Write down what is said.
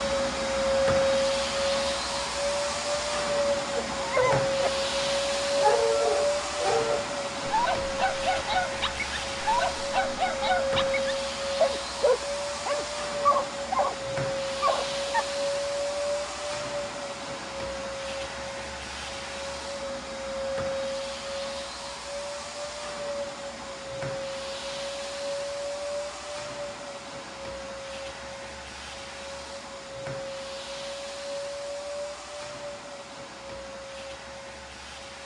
(no speech)